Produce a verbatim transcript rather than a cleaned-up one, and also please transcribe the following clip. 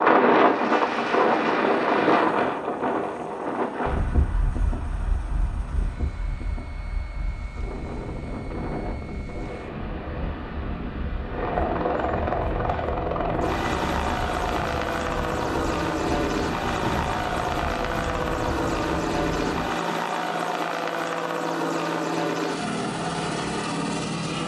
(no speech)